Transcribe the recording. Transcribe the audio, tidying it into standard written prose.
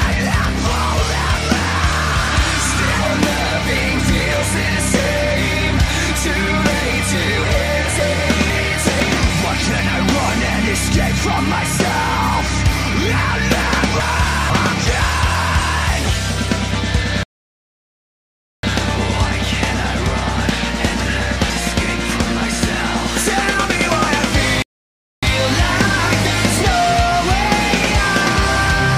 (no speech)